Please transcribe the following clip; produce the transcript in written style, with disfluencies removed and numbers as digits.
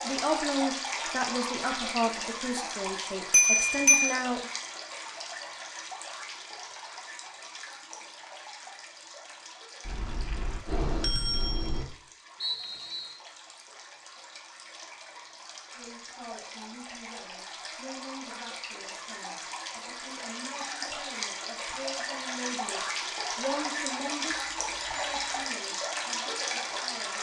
The oblong that was the upper half of the cruciform shape extended now one tremendous